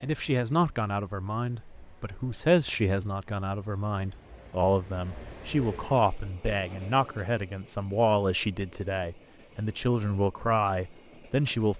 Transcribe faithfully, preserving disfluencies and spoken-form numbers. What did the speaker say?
And if she has not gone out of her mind, but who says she has not gone out of her mind? All of them. She will cough and beg and knock her head against some wall as she did today, and the children will cry. Then she will